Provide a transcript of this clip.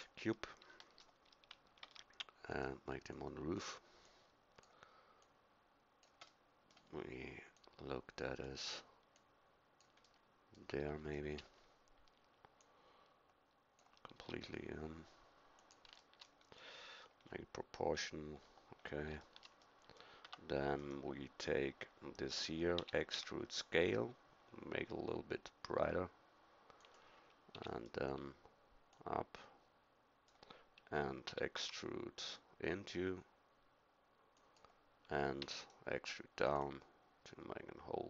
cube and make them on the roof. We look that as there, maybe completely make proportion. Okay, then we take this here, extrude scale, make it a little bit brighter, and then up and extrude into and extrude down to make a hole.